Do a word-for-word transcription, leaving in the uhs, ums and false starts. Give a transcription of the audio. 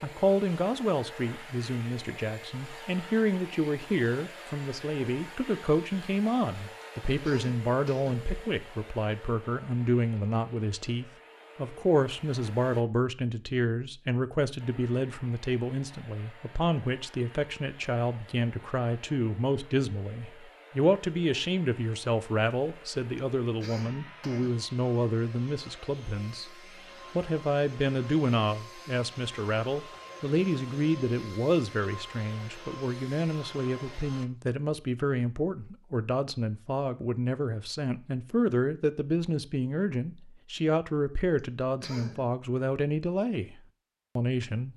I called in Goswell Street, resumed Mister Jackson, and hearing that you were here, from the slavey, took a coach and came on. The papers in Bardell and Pickwick, replied Perker, undoing the knot with his teeth. Of course, Missus Bardell burst into tears, and requested to be led from the table instantly, upon which the affectionate child began to cry too, most dismally. You ought to be ashamed of yourself, Rattle, said the other little woman, who was no other than Missus Clubpins. What have I been a-doing of? Asked Mister Rattle. The ladies agreed that it was very strange, but were unanimously of opinion that it must be very important, or Dodson and Fogg would never have sent, and further, that the business being urgent, she ought to repair to Dodson and Fogg's without any delay. Explanation.